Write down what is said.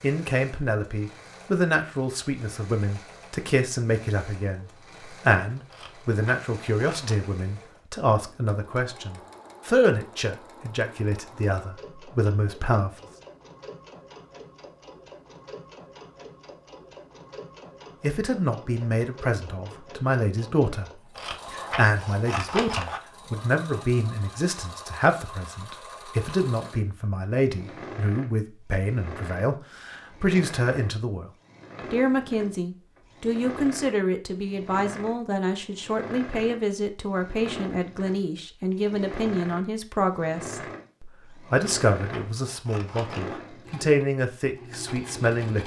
In came Penelope, with the natural sweetness of women, to kiss and make it up again, and, with the natural curiosity of women, to ask another question. "Furniture!" ejaculated the other, with a most powerful. If it had not been made a present of to my lady's daughter, and my lady's daughter would never have been in existence to have the present, if it had not been for my lady, who, with pain and travail, produced her into the world. Dear Mackenzie, do you consider it to be advisable that I should shortly pay a visit to our patient at Gleneesh and give an opinion on his progress? I discovered it was a small bottle, containing a thick, sweet-smelling liquor